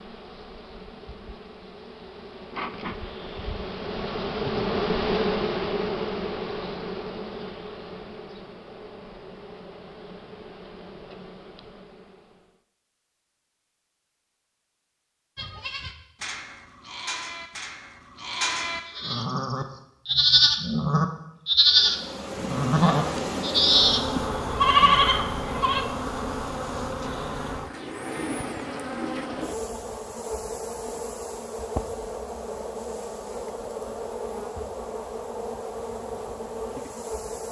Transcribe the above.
(no speech)